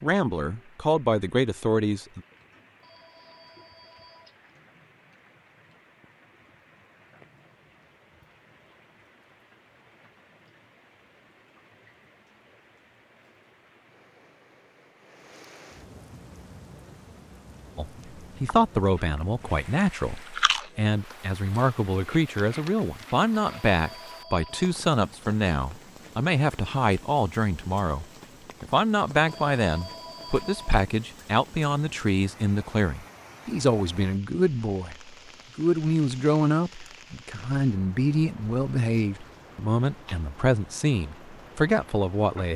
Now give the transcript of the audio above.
Rambler, called by the great authorities he thought the rope animal quite natural, and as remarkable a creature as a real one. If I'm not back by 2 sunups from now, I may have to hide all during tomorrow. If I'm not back by then, put this package out beyond the trees in the clearing. He's always been a good boy. Good when he was growing up, and kind and obedient and well-behaved. The moment and the present scene, forgetful of what lay